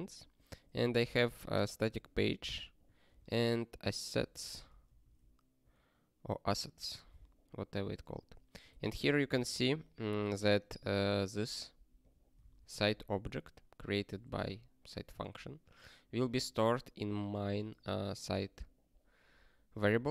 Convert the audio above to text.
and I have a static page and assets, or assets, whatever it's called. And here you can see that this site object created by site function will be stored in mine site variable.